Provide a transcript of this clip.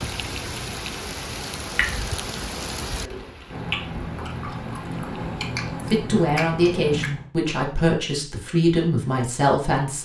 Fit to wear on the occasion, which I purchased the freedom of myself and